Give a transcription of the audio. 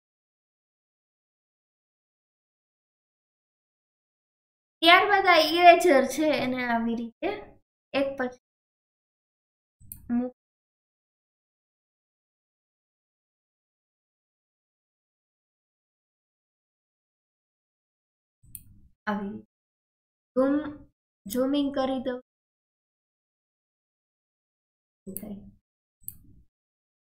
ત્યારબાદ આ ઇરેઝર છે એને આવી રીતે એક પછી આવી ઝૂમિંગ કરી દઉં